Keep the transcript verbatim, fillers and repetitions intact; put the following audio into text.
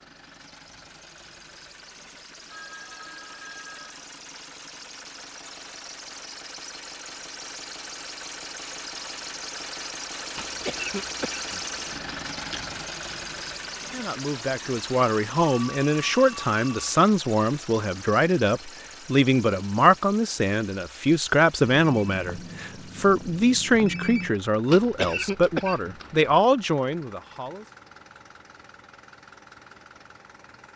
Cannot move back to its watery home, and in a short time the sun's warmth will have dried it up, leaving but a mark on the sand and a few scraps of animal matter. For these strange creatures are little else but water. They all join with a hollow...